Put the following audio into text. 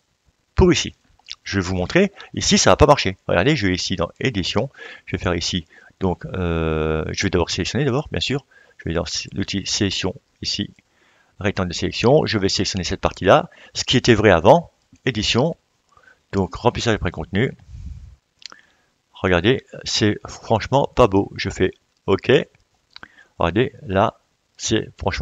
pour ici. Je vais vous montrer, ici ça va pas marcher. Regardez, je vais ici dans édition, je vais faire ici, donc je vais d'abord sélectionner d'abord, bien sûr, je vais dans l'outil sélection ici, rectangle de sélection, je vais sélectionner cette partie-là, ce qui était vrai avant, édition, donc remplissage après contenu. Regardez, c'est franchement pas beau, je fais OK, regardez, là, c'est franchement